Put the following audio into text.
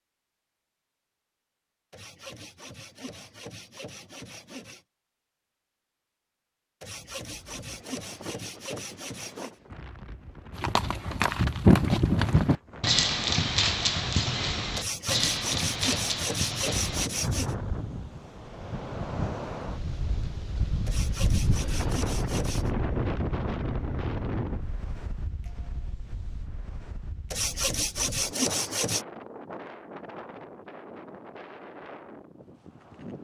(no speech)